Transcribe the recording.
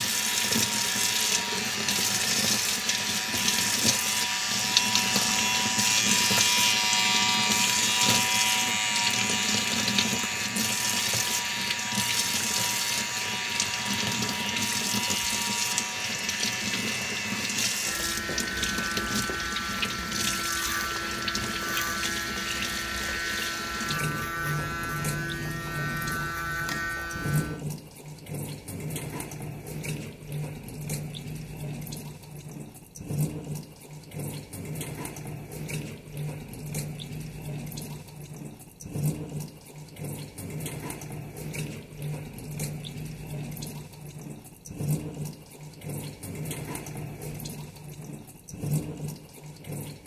(no speech)